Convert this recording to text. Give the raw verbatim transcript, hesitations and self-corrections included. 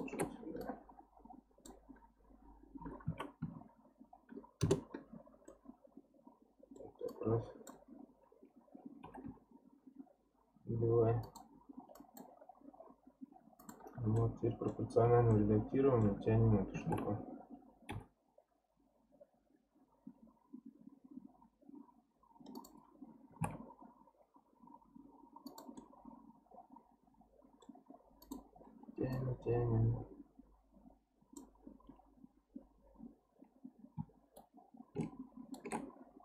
Terus давай вот теперь пропорционально редактируем и тянем эту штуку. Тянем, тянем.